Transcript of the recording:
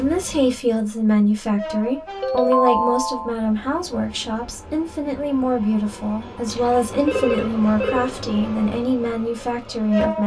In this hayfields and manufactory, only like most of Madame How's workshops, infinitely more beautiful, as well as infinitely more crafty than any manufactory of